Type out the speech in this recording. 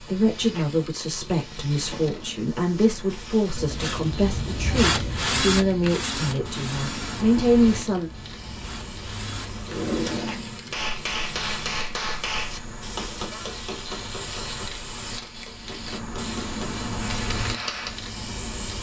The wretched mother would suspect misfortune, and this would force us to confess the truth sooner than we ought to tell it to her, maintaining some